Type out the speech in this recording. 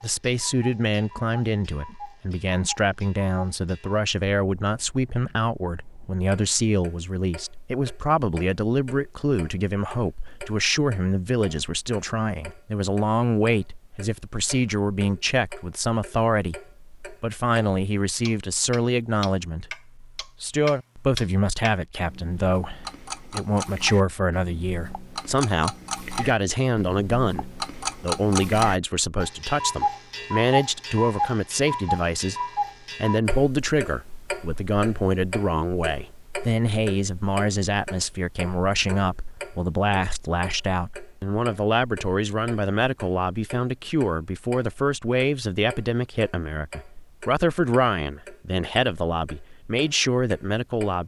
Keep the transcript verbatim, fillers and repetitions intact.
The space-suited man climbed into it and began strapping down so that the rush of air would not sweep him outward when the other seal was released. It was probably a deliberate clue to give him hope, to assure him the villages were still trying. There was a long wait, as if the procedure were being checked with some authority. But finally he received a surly acknowledgement. "Stuart, both of you must have it, Captain, though it won't mature for another year." Somehow, he got his hand on a gun, though only guides were supposed to touch them, managed to overcome its safety devices, and then pulled the trigger with the gun pointed the wrong way. Thin haze of Mars's atmosphere came rushing up while the blast lashed out. And one of the laboratories run by the medical lobby found a cure before the first waves of the epidemic hit America. Rutherford Ryan, then head of the lobby, made sure that medical lobby